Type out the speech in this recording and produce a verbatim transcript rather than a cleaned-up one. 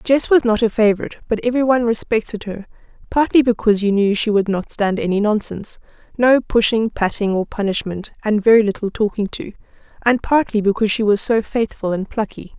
Jess was not a favourite, but everyone respected her, partly because you knew she would not stand any nonsense, no pushing, patting or punishment, and very little talking to, and partly because she was so faithful and plucky.